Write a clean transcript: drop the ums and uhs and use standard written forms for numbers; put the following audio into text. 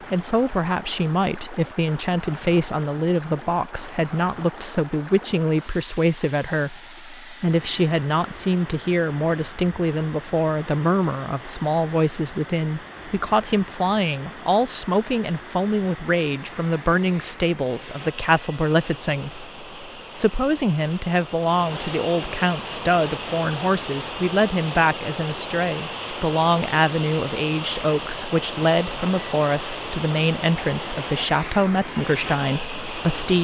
and so perhaps she might, if the enchanted face on the lid of the box had not looked so bewitchingly persuasive at her, and if she had not seemed to hear more distinctly than before the murmur of small voices within. We caught him flying, all smoking and foaming with rage, from the burning stables of the Castle Berlifitzing. Supposing him to have belonged to the old Count's stud of foreign horses, we led him back as an estray. The long avenue of aged oaks which led from the forest to the main entrance of the Chateau Metzengerstein, a steep